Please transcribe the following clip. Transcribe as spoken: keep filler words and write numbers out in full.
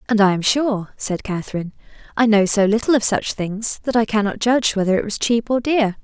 "And I am sure," said Catherine, "I know so little of such things that I cannot judge whether it was cheap or dear."